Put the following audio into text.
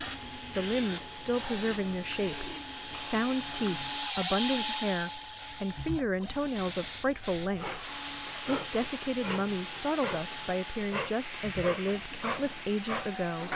the limbs still preserving their shape, sound teeth, abundant hair, and finger and toenails of frightful length. This desiccated mummy startled us by appearing just as it had lived countless ages ago.